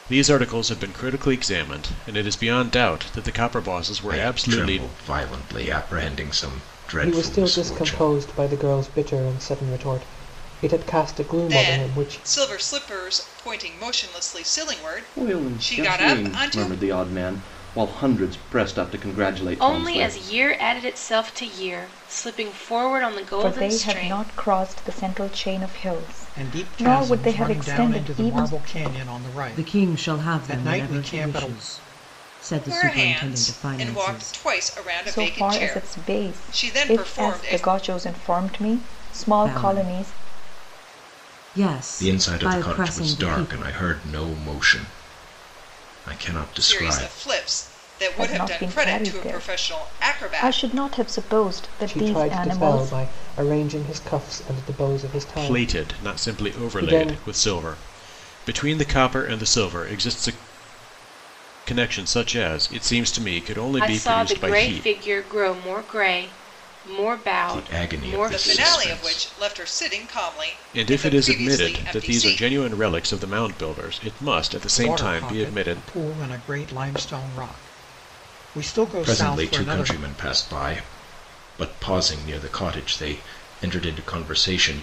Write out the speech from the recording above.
These articles have been critically examined, and it is beyond doubt that the copper bosses were absolutely violently apprehending some dreadful misfortune. He was still discomposed by the girl's bitter and sudden retort. It had cast a gloom over him which... Silver Slippers, pointing motionlessly ceiling-ward, she got up onto... murmured the odd man, while hundreds pressed up to congratulate Tom Swift. Only as year added itself to year, slipping forward on the golden string. For they had not crossed the central chain of hills, and deep nor would they have extended into the marble canyon on the right. The king shall have them whenever he wishes, said the superintendent of finances. And walked twice around a vacant chair. So far as its base, she then performed as the Gauchos informed me, small colonies... Yes, the inside of the cottage was dark, and I heard no motion. I cannot describe. Series of flips that would have done credit to a professional acrobat. I should not have supposed that these animals... She tried to dispel by arranging his cuffs under the bows of his tie. Plated, not simply overlaid with silver. Between the copper and the silver exists a connection such as, it seems to me, could only be produced by heat. I saw the grey figure grow more grey, more bowed, the agony more of the finale of which left her sitting calmly. And if it is admitted that these are genuine relics of the mound builders, it must at the same time be admitted. A pool and a great limestone rock. We still go Presently south for 2 countrymen passed by, but pausing near the cottage, they entered into conversation